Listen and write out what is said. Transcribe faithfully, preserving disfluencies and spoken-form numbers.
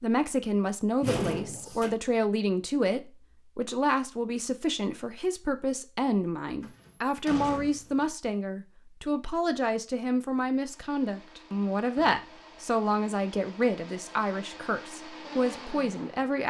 The Mexican must know the place, or the trail leading to it, which last will be sufficient for his purpose and mine. After Maurice the Mustanger, to apologize to him for my misconduct. What of that, so long as I get rid of this Irish curse, who has poisoned every